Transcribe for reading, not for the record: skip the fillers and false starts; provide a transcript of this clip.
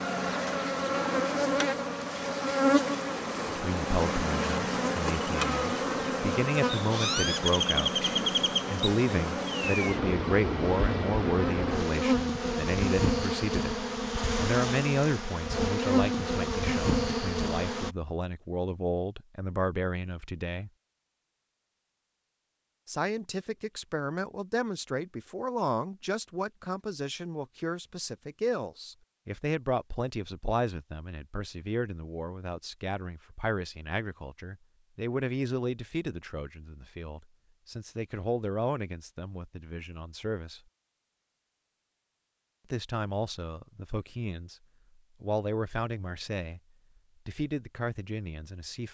Green Peloponnesians and the Athenians, beginning at the moment that it broke out, and believing that it would be a great war and more worthy of relation than any that had preceded it. And there are many other points in which a likeness might be shown between the life of the Hellenic world of old and the barbarian of today. Scientific experiment will demonstrate before long just what composition will cure specific ills. If they had brought plenty of supplies with them and had persevered in the war without scattering for piracy and agriculture, they would have easily defeated the Trojans in the field, since they could hold their own against them with the division on service. At this time also, the Phocians, while they were founding Marseilles, defeated the Carthaginians in a sea